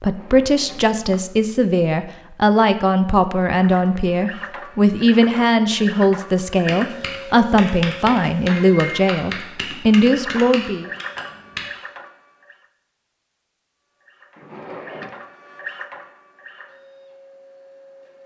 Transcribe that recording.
But British justice is severe, alike on pauper and on peer. With even hand she holds the scale, a thumping fine in lieu of jail. Induced Lord B.